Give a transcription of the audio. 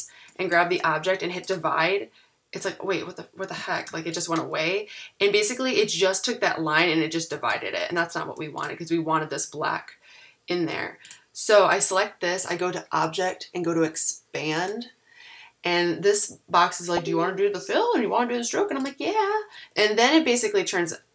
and grab the object and hit divide, it's like, wait, what the heck? Like it just went away. And basically it just took that line and it just divided it. And that's not what we wanted because we wanted this black in there. So I select this, I go to object and go to expand. And this box is like, do you want to do the fill or do you want to do the stroke? And I'm like, yeah. And then it basically turns